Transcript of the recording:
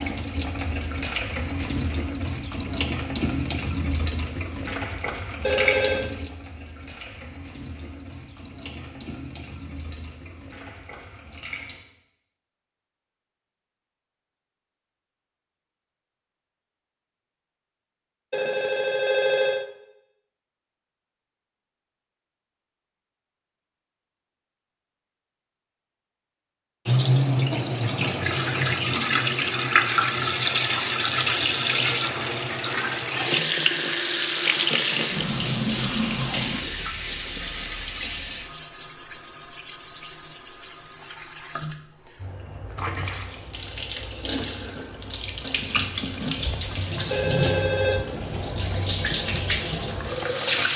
(no speech)